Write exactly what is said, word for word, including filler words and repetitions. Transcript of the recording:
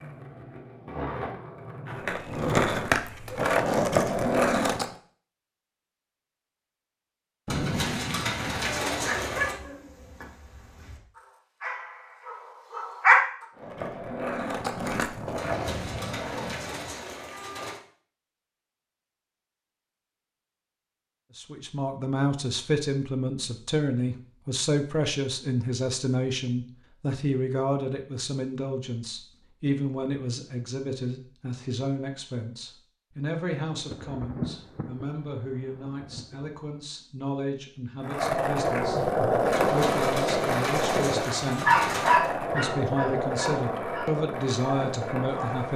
which marked them out as fit implements of tyranny, was so precious in his estimation that he regarded it with some indulgence, even when it was exhibited at his own expense. In every House of Commons, a member who unites eloquence, knowledge, and habits of business to opulence and illustrious descent must be highly considered. Covered desire to promote the happiness